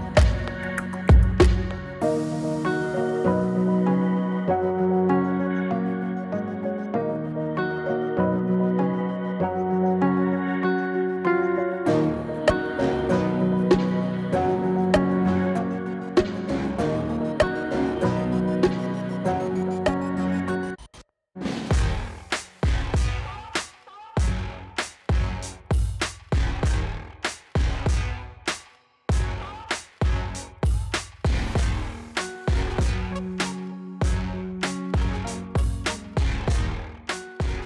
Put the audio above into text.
(no speech)